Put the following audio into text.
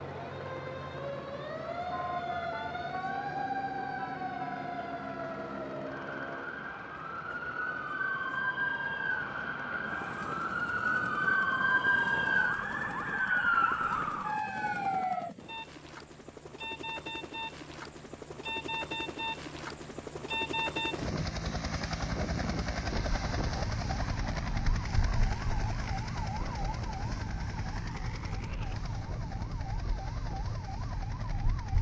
(no speech)